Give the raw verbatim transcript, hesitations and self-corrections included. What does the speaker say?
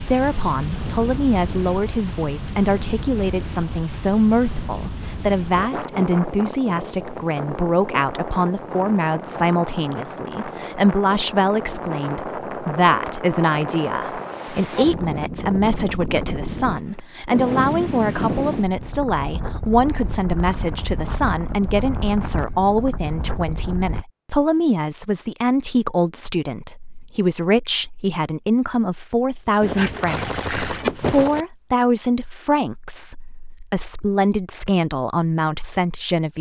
Thereupon Tholomyès lowered his voice and articulated something so mirthful that a vast and enthusiastic grin broke out upon the four mouths simultaneously, and Blachevelle exclaimed: "That is an idea! In eight minutes a message would get to the sun, and allowing for a couple of minutes' delay, one could send a message to the sun and get an answer all within twenty minutes." Tholomyès was the antique old student. He was rich, he had an income of four thousand francs. Four thousand francs! A splendid scandal on Mount Sainte Geneviève.